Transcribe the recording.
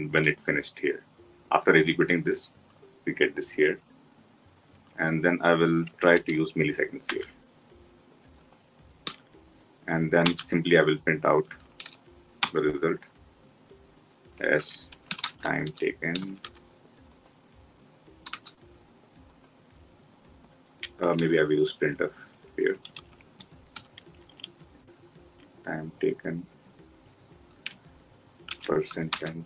when it finished here. After executing this, we get this here. And then I will try to use milliseconds here. And then simply I will print out the result as time taken. Maybe I will use printf here. Time taken %n